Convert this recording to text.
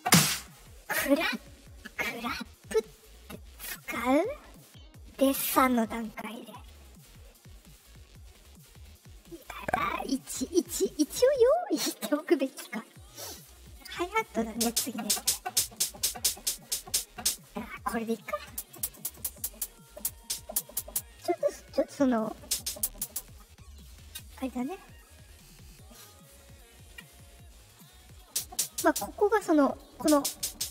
クラップって使う？デッサンの段階で。一応用意しておくべきか。ハイハットだね、次ね。これでいいか。ちょっとその、あれだね。まあ、ここがこの